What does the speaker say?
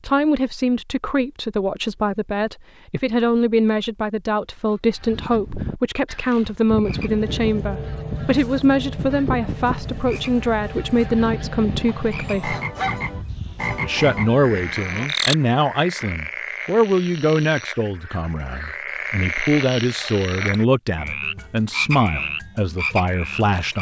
Time would have seemed to creep to the watchers by the bed, if it had only been measured by the doubtful, distant hope which kept count of the moments within the chamber; but it was measured for them by a fast approaching dread which made the nights come too quickly. Shut Norway to me, and now Iceland. Where will you go next, old comrade? And he pulled out his sword and looked at it, and smiled as the fire flashed